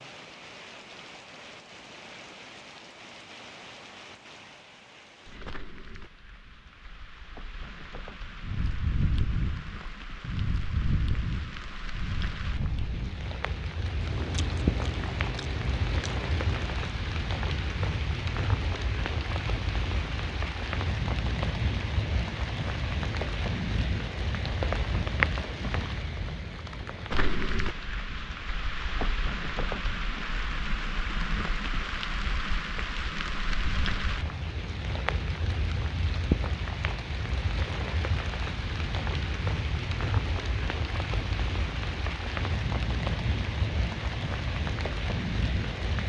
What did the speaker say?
(no speech)